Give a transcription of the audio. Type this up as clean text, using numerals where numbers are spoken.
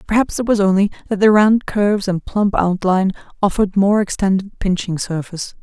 Perhaps it was only that the round curves and plump outline offered more extended pinching surface.